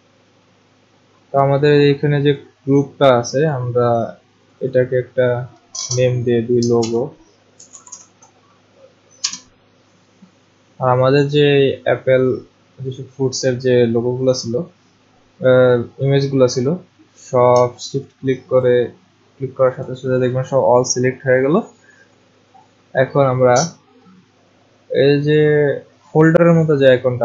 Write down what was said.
তো আমাদের এখানে যে গ্রুপটা আছে আমরা এটাকে একটা নেম দিয়ে দিই লোগো। আর আমাদের যে অ্যাপেল ফুডস এর যে লোগোগুলো ছিল, ইমেজগুলো ছিল, সব শিফট ক্লিক করার সাথে সাথে দেখবেন সব অল সিলেক্ট হয়ে গেল। এখন আমরা এই যে ফোল্ডারের মতো যে আইকনটা